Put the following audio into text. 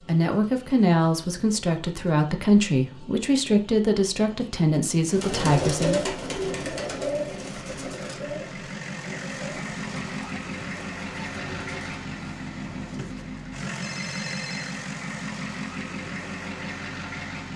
A network of canals was constructed throughout the country, which restricted the destructive tendencies of the tigers and